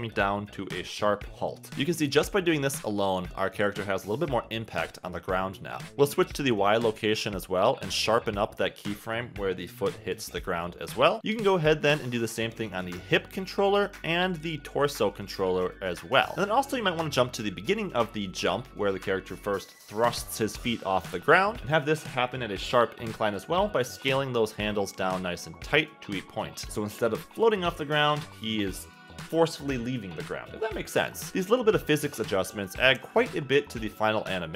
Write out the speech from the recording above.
down to a sharp halt. You can see just by doing this alone, our character has a little bit more impact on the ground now. We'll switch to the Y location as well and sharpen up that keyframe where the foot hits the ground as well. You can go ahead then and do the same thing on the hip controller and the torso controller as well. And then also you might want to jump to the beginning of the jump where the character first thrusts his feet off the ground and have this happen at a sharp incline as well by scaling those handles down nice and tight to a point. So instead of floating off the ground, he is forcefully leaving the ground, if that makes sense. These little bit of physics adjustments add quite a bit to the final animation.